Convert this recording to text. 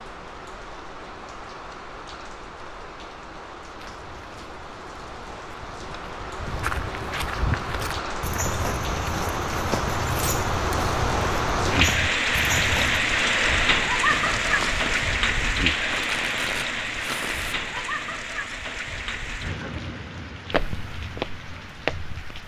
(no speech)